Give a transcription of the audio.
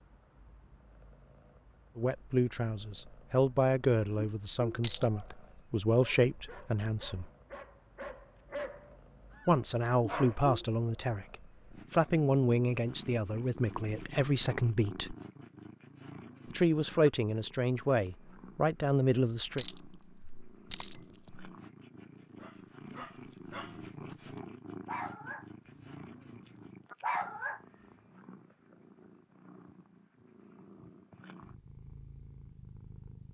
The wet blue trousers, held by a girdle over the sunken stomach, was well shaped and handsome. Once an owl flew past along the terrace, flapping one wing against the other rhythmically at every second beat. The tree was floating in a strange way, right down the middle of the street.